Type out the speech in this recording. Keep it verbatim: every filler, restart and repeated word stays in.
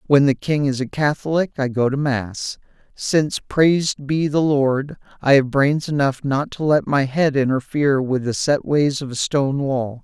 When the king is a Catholic, I go to Mass. Since, praised be the Lord, I have brains enough not to let my head interfere with the set ways of a stone wall.